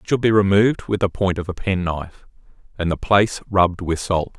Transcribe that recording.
should be removed with the point of a penknife and the place rubbed with salt.